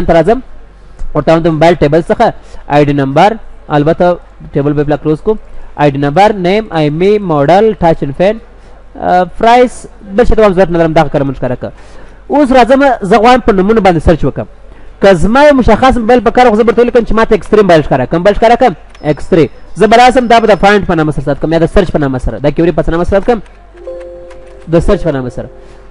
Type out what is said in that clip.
तरजम और तमाम mobile table सखा आईडी नंबर अलबत्ता टेबल पे क्लोज को ID number name IME model touch and fan price बल तमाम जरूरत नजर दाखिल कर मुश्किल का उस राजम जगवान पर नमूने बंद सर्च वकम कजमा मुशखस मोबाइल बकार जबर तो लेकिन चमात एक्सट्रीम बाइल करा कम बाइल करा कम एक्सट्री जबरासम दाब फाइंड पर नाम सर कम या सर्च पर नाम सर दा क्यूरी पर नाम सर कम द सर्च पर नाम सर